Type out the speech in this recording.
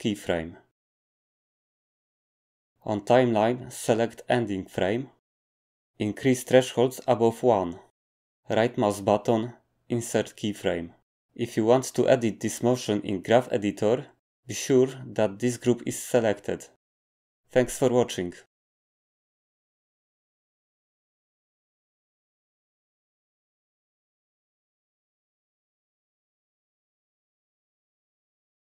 keyframe. On timeline, select ending frame. Increase thresholds above 1. Right mouse button, insert keyframe. If you want to edit this motion in Graph Editor, be sure that this group is selected. Thanks for watching.